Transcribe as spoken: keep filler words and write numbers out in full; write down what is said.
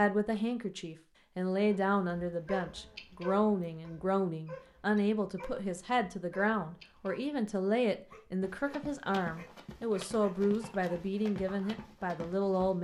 with a handkerchief and lay down under the bench, groaning and groaning, unable to put his head to the ground or even to lay it in the crook of his arm. It was so bruised by the beating given it by the little old man.